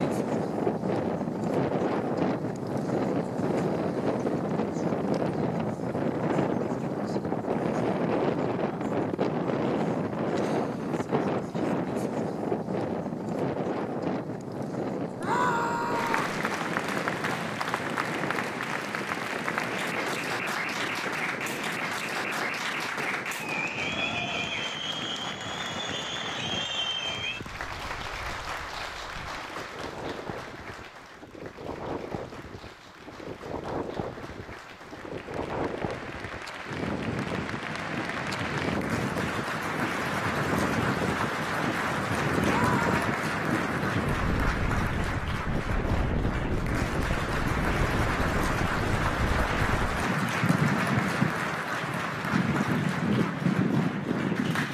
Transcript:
(no speech)